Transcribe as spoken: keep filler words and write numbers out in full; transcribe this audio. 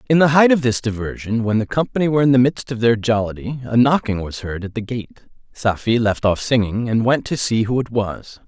In the height of this diversion, when the company were in the midst of their jollity, a knocking was heard at the gate. Safie left off singing and went to see who it was.